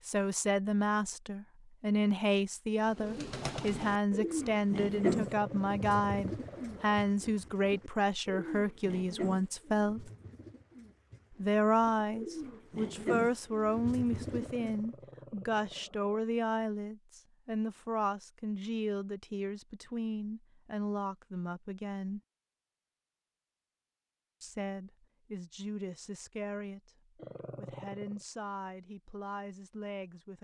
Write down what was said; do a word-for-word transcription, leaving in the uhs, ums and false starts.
So said the master, and in haste the other, his hands extended and took up my guide, hands whose great pressure Hercules once felt. Their eyes, which first were only mist within, gushed o'er the eyelids, and the frost congealed the tears between, and locked them up again. Said is Judas Iscariot. With head inside he plies his legs with